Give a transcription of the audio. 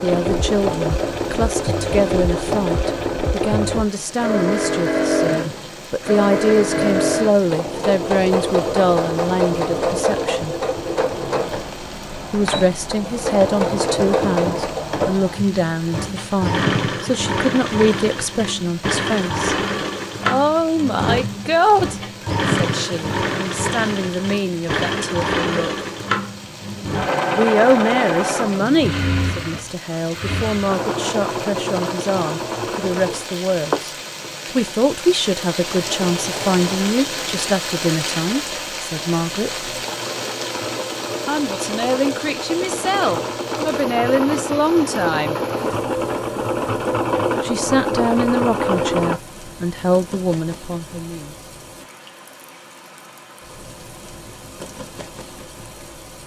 The other children, clustered together in affright, began to understand the mystery of the scene, but the ideas came slowly, for their brains were dull and languid of perception. He was resting his head on his 2 hands and looking down into the fire, so she could not read the expression on his face. "Oh my God!" said she, understanding the meaning of that tearful look. "We owe Mary some money," said Mr. Hale, before Margaret's sharp pressure on his arm could arrest the words. "We thought we should have a good chance of finding you just after dinner time," said Margaret. "I'm not an ailing creature myself. I've been ailing this long time." She sat down in the rocking chair and held the woman upon her knee.